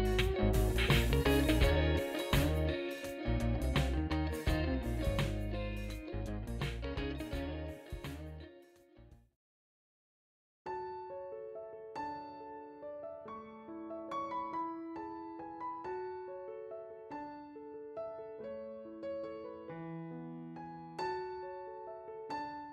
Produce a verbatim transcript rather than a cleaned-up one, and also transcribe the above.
(no speech)